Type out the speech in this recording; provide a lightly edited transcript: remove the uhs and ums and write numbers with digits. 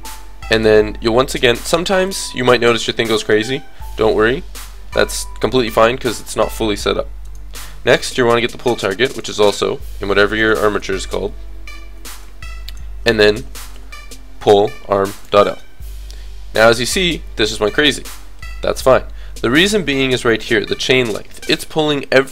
And then you'll once again, sometimes you might notice your thing goes crazy. Don't worry, that's completely fine because it's not fully set up. Next, you want to get the pull target, which is also in whatever your armature is called, and then pull arm.l. Now as you see, this is went crazy. That's fine. The reason being is right here, the chain length. It's pulling every